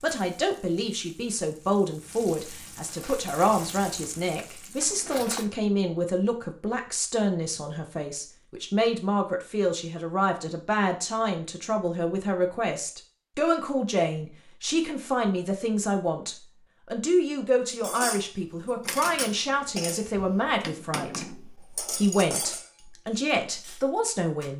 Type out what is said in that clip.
but I don't believe she'd be so bold and forward as to put her arms round his neck." Mrs. Thornton came in with a look of black sternness on her face, which made Margaret feel she had arrived at a bad time to trouble her with her request. "Go and call Jane. She can find me the things I want. And do you go to your Irish people, who are crying and shouting as if they were mad with fright." He went, and yet there was no wind.